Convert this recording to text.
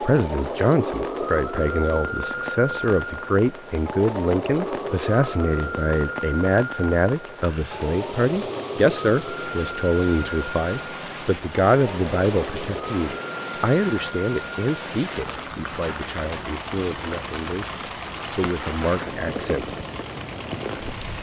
"President Johnson," cried Paganel, "the successor of the great and good Lincoln, assassinated by a mad fanatic of the slave party?" "Yes, sir," was Toline's reply; "but the God of the Bible protected me." "I understand it, and speak it," replied the child, in fluent enough English, but with a marked accent.